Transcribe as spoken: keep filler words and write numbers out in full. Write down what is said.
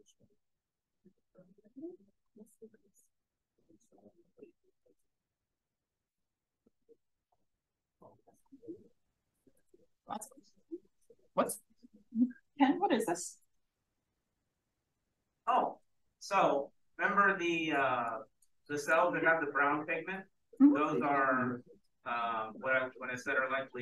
What's Ken? What is this? Oh, so remember the uh, the cells that have the brown pigment? Mm-hmm. Those are uh, what I, what I said are likely